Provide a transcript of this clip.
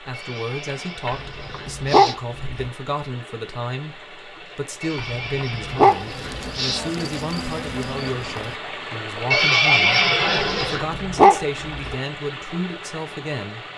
Afterwards, as he talked, Smerdyakov had been forgotten for the time, but still he had been in his mind, and as soon as he won part of Alyosha and was walking home, the forgotten sensation began to obtrude itself again.